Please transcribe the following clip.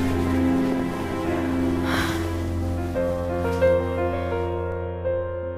(no speech)